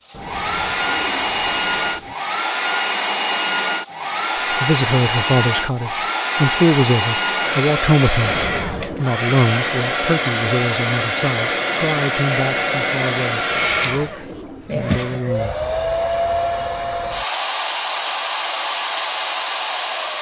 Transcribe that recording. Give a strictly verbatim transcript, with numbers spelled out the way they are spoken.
To visit her at her father's cottage. When school was over, I walked home with her. Not alone, for Turkey was always on the other side. Cry came back from far away. I woke and was all alone.